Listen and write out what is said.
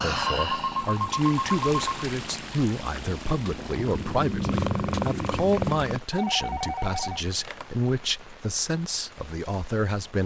therefore, are due to those critics who, either publicly or privately, have called my attention to passages in which the sense of the author has been